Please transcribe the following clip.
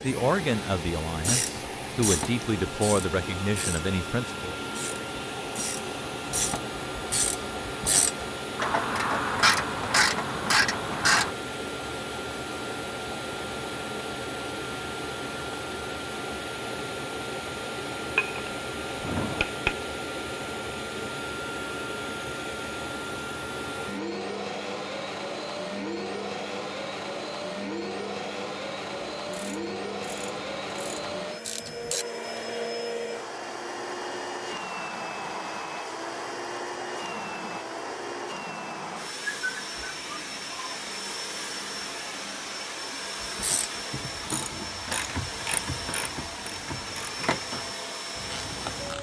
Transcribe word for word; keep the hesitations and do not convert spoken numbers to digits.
The organ of the Alliance, who would deeply deplore the recognition of any principle.